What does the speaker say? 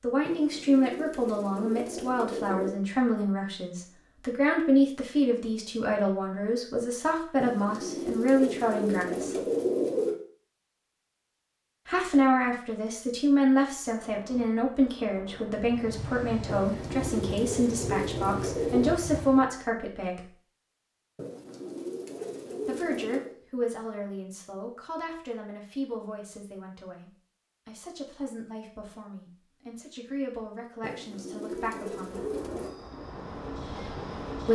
The winding streamlet rippled along amidst wildflowers and trembling rushes. The ground beneath the feet of these two idle wanderers was a soft bed of moss and rarely trodden grass. Half an hour after this, the two men left Southampton in an open carriage with the banker's portmanteau, dressing case and dispatch box, and Joseph Wilmot's carpet bag. The verger, who was elderly and slow, called after them in a feeble voice as they went away. "I've such a pleasant life before me, and such agreeable recollections to look back upon."